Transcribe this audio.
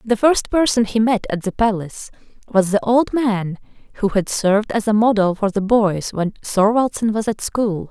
The first person he met at the palace was the old man who had served as a model for the boys when Thorvaldsen was at school.